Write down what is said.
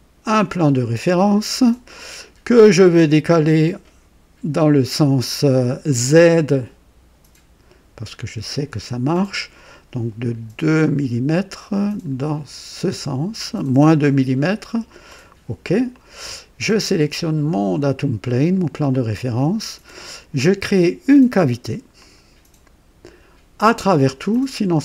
un plan de référence que je vais décaler dans le sens Z, parce que je sais que ça marche, donc de 2 mm dans ce sens, moins 2 mm, ok. Je sélectionne mon datum plane, mon plan de référence, je crée une cavité à travers tout, sinon